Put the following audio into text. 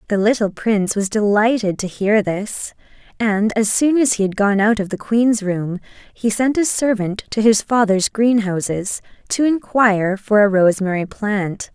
The little prince was delighted to hear this, and as soon as he had gone out of the queen's room, he sent a servant to his father's greenhouses to inquire for a rosemary plant.